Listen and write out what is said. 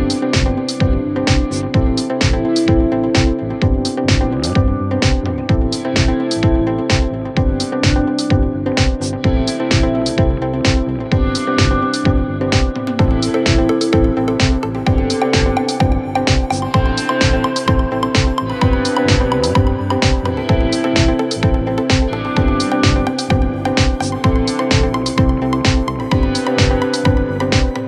(no speech)